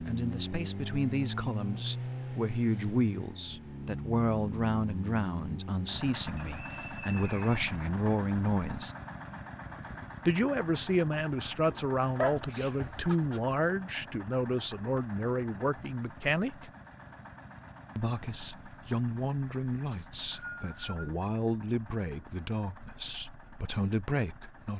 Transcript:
and in the space between these columns were huge wheels that whirled round and round unceasingly and with a rushing and roaring noise. Did you ever see a man who struts around altogether too large to notice an ordinary working mechanic? Bacchus, young wandering lights that so wildly break the darkness, but only break, not